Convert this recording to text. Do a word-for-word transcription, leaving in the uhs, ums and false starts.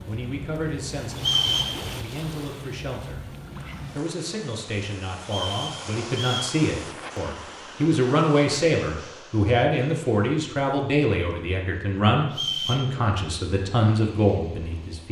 When he recovered his senses, he began to look for shelter. There was a signal station not far off, but he could not see it, for he was a runaway sailor who had, in the forties, traveled daily over the Edgerton Run, unconscious of the tons of gold beneath his feet.